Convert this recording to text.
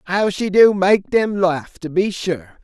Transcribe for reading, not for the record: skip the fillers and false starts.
How she do make them laugh, to be sure!